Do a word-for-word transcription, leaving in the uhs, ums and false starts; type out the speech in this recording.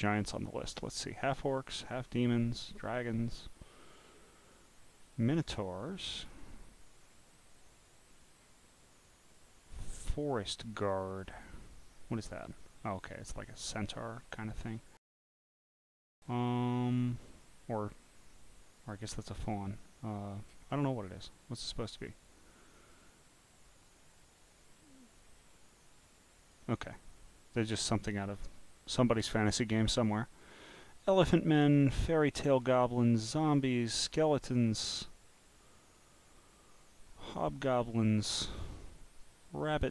giants on the list. Let's see. Half orcs, half demons, dragons, minotaurs, forest guard. What is that? Oh, okay, it's like a centaur kind of thing. Um, or, or I guess that's a fawn. Uh, I don't know what it is. What's it supposed to be? Okay. They're just something out of somebody's fantasy game somewhere. Elephant men, fairy tale goblins, zombies, skeletons, hobgoblins, rabbit